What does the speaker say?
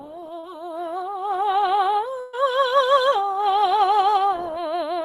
(no speech)